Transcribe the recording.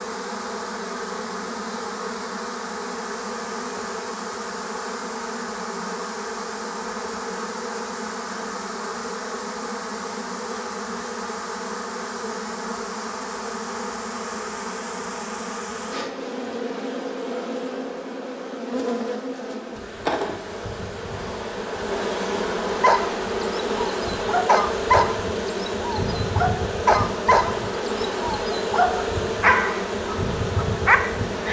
(no speech)